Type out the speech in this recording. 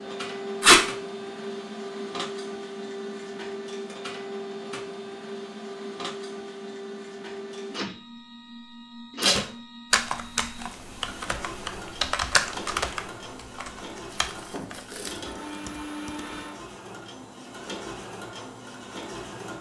(no speech)